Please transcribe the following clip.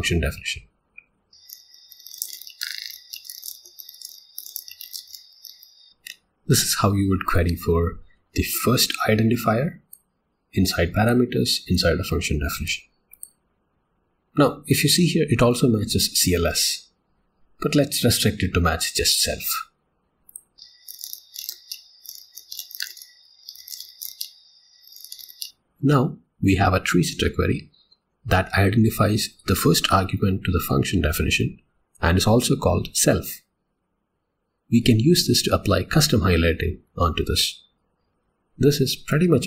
definition. This is how you would query for the first identifier inside parameters inside the function definition. Now, if you see here, it also matches CLS, but let's restrict it to match just self. Now, we have a tree sitter query that identifies the first argument to the function definition and is also called self. We can use this to apply custom highlighting onto this. This is pretty much